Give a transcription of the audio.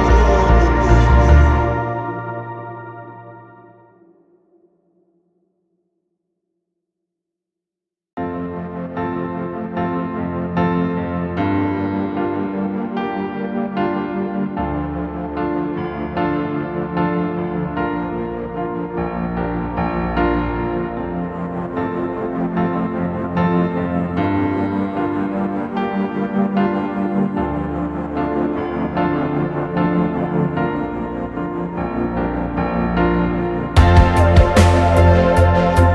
(no speech)